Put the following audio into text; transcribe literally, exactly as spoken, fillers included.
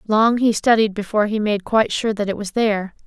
Long he studied before he made quite sure that it was there.